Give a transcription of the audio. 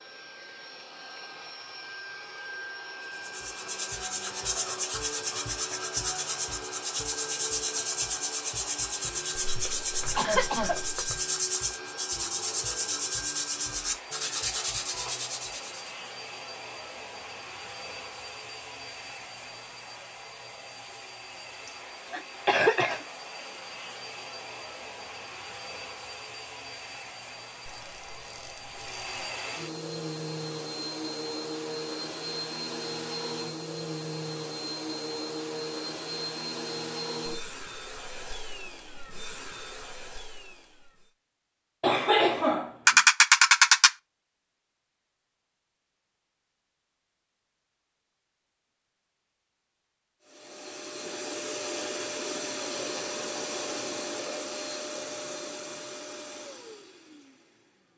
(no speech)